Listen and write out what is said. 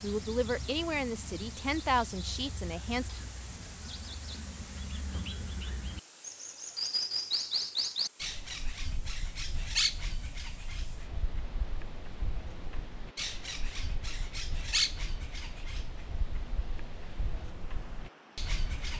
We will deliver anywhere in the city 10,000 sheets and a hand...